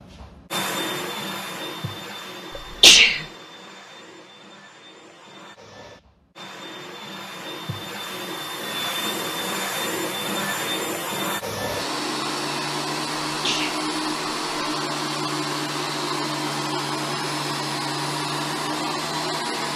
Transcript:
(no speech)